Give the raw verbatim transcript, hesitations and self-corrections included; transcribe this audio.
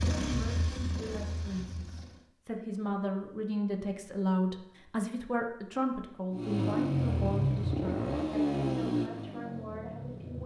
said his mother, reading the text aloud, as if it were a trumpet call.